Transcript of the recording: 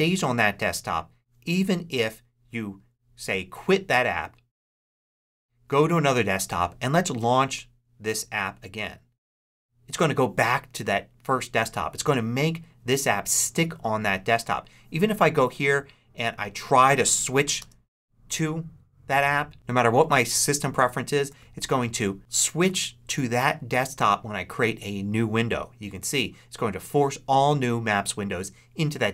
stays on that desktop even if you, say, quit that app, go to another desktop, and let's launch this app again. It's going to go back to that first desktop. It's going to make this app stick on that desktop. Even if I go here and I try to switch to that app, no matter what my system preference is, it's going to switch to that desktop when I create a new window. You can see it's going to force all new Maps windows into that